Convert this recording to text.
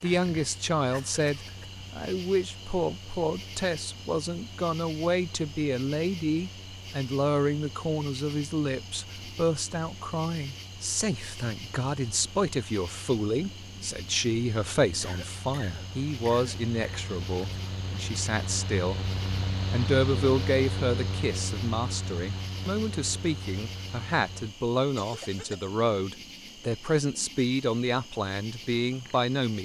The youngest child said, "I wish poor Tess wasn't gone away to be a lady," and lowering the corners of his lips, burst out crying. "Safe, thank God, in spite of your fooling," said she, her face on fire. He was inexorable, and she sat still, and d'Urberville gave her the kiss of mastery. The moment of speaking, her hat had blown off into the road, their present speed on the upland being by no means